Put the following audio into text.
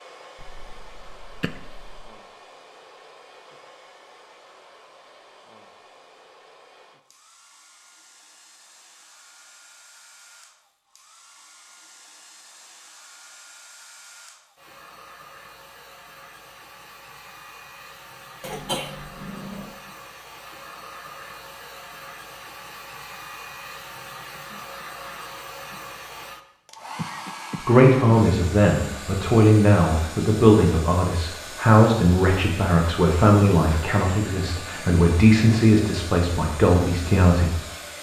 Great armies of them are toiling now at the building of Ardis, housed in wretched barracks where family life cannot exist and where decency is displaced by dull bestiality.